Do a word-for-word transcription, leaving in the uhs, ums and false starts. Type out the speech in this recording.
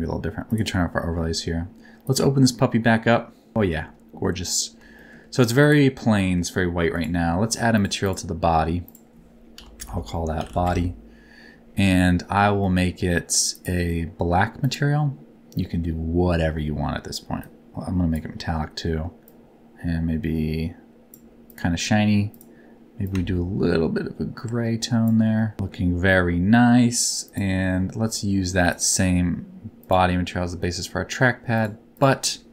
a little different. We can turn off our overlays here. Let's open this puppy back up. Oh yeah, gorgeous. So it's very plain, it's very white right now. Let's add a material to the body. I'll call that body. And I will make it a black material. You can do whatever you want at this point. Well, I'm gonna make it metallic too. And maybe kind of shiny. Maybe we do a little bit of a gray tone there. Looking very nice. And let's use that same body material as the basis for our trackpad, but